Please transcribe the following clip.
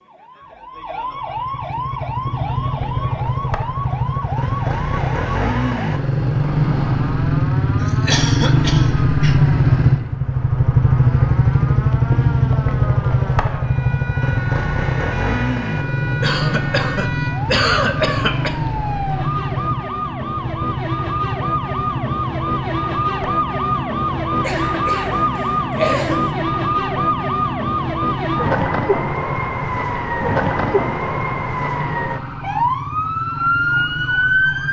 (no speech)